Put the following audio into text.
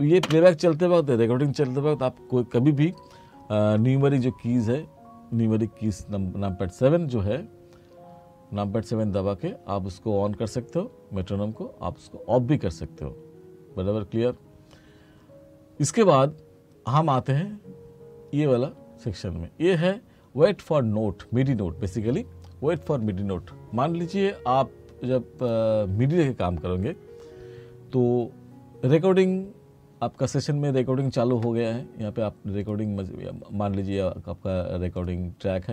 ये प्लेबैक चलते वक्त, रिकॉर्डिंग चलते वक्त आप कभी भी न्यूमेरिक जो कीज़ है, न्यूमेरिक कीज़ नंपैड 7 जो है, नंपैड 7 दबा के आप उसको ऑन कर सकते हो, मेट्रोनोम को आप उसको ऑफ भी कर सकते हो। बराबर क्लियर। इसके बाद हम आते हैं ये वाला सेक्शन में, ये है wait for note, MIDI note. Basically wait for MIDI note. मान लीजिए आप जब मिडी लेके काम करोगे तो रिकॉर्डिंग, आपका सेशन में रिकॉर्डिंग चालू हो गया है, यहाँ पे आप रिकॉर्डिंग, मान लीजिए आपका रिकॉर्डिंग ट्रैक है,